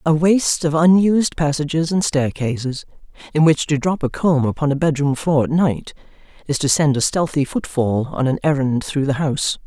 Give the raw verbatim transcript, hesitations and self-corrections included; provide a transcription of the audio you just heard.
a waste of unused passages and staircases, in which to drop a comb upon a bedroom floor at night is to send a stealthy footfall on an errand through the house.